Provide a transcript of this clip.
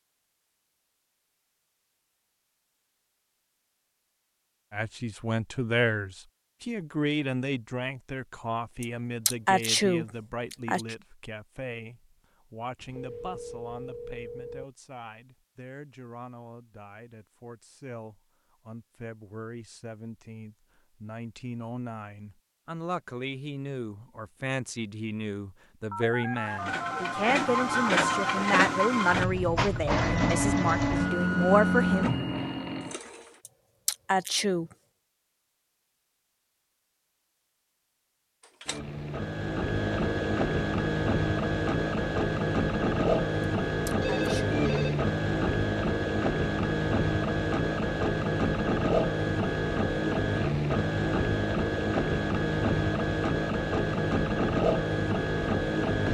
Apaches went to theirs. He agreed, and they drank their coffee amid the gaiety of the brightly lit cafe, watching the bustle on the pavement outside. There, Geronimo died at Fort Sill on February 17, 1909. Unluckily, he knew, or fancied he knew, the very man. We can't get into mischief in that little nunnery over there, and Mrs. Mark is doing more for him. Achoo.